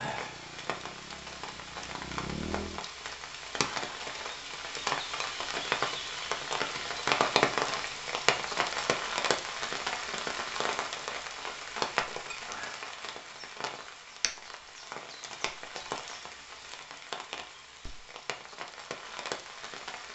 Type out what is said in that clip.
(no speech)